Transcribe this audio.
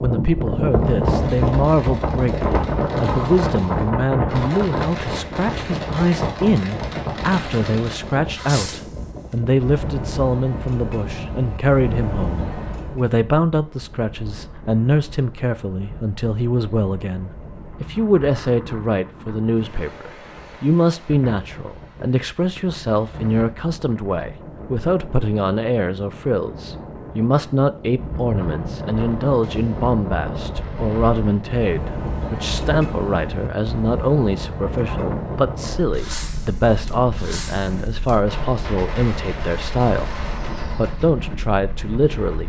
When the people heard this, they marveled greatly at the wisdom of a man who knew how to scratch his eyes in after they were scratched out. And they lifted Solomon from the bush and carried him home, where they bound up the scratches and nursed him carefully until he was well again. If you would essay to write for the newspaper, you must be natural and express yourself in your accustomed way, without putting on airs or frills. You must not ape ornaments and indulge in bombast or rhodomontade, which stamp a writer as not only superficial, but silly. The best authors, and as far as possible imitate their style, but don't try to literally